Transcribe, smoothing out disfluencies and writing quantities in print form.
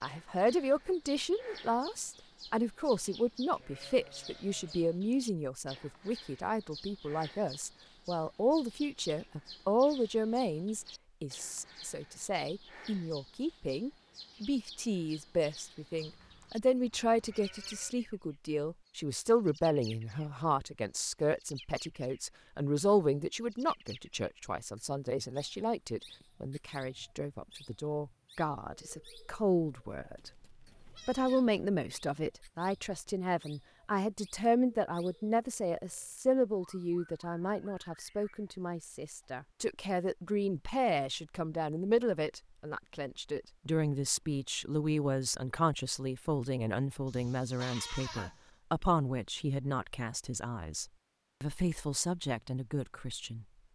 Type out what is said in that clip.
I have heard of your condition at last, and of course it would not be fit that you should be amusing yourself with wicked, idle people like us, while all the future of all the Germains is, so to say, in your keeping. Beef tea is best, we think, and then we try to get her to sleep a good deal. She was still rebelling in her heart against skirts and petticoats, and resolving that she would not go to church twice on Sundays unless she liked it, when the carriage drove up to the door. Guard is a cold word, but I will make the most of it. I trust in heaven. I had determined that I would never say a syllable to you that I might not have spoken to my sister. Took care that green pear should come down in the middle of it, and that clenched it. During this speech, Louis was unconsciously folding and unfolding Mazarin's paper, upon which he had not cast his eyes. A faithful subject and a good Christian.